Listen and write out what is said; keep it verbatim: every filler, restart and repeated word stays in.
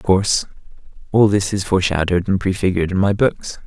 Of course, all this is foreshadowed and prefigured in my books.